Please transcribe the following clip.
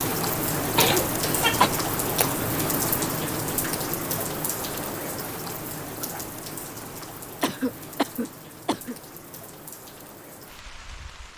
(no speech)